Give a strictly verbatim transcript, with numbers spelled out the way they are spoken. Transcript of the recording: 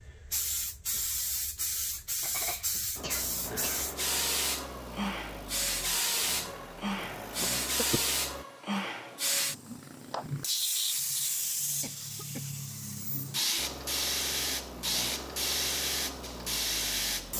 (no speech)